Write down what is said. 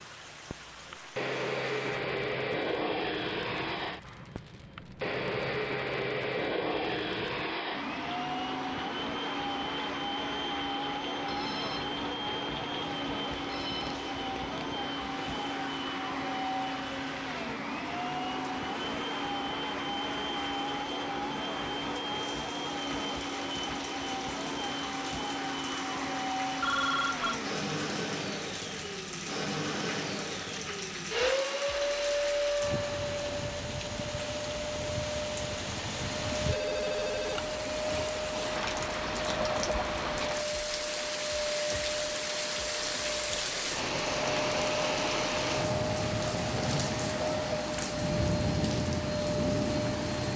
(no speech)